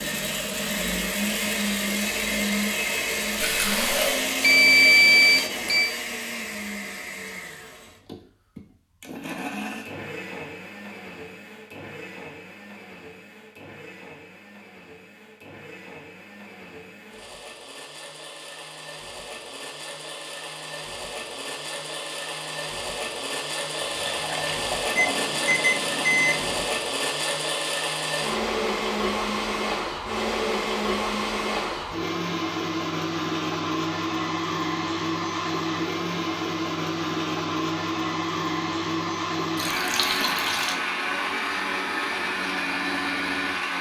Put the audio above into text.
(no speech)